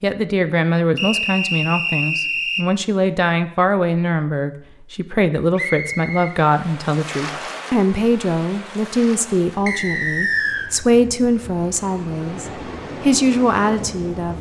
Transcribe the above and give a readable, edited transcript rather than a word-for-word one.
Yet the dear grandmother was most kind to me in all things, and when she lay dying far away in Nuremberg, she prayed that little Fritz might love God and tell the truth. And Pedro, lifting his feet alternately, swayed to and fro sideways, his usual attitude of